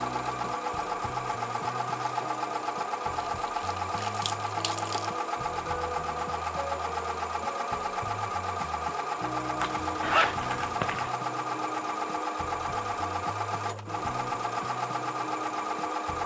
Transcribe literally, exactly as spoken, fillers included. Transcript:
(no speech)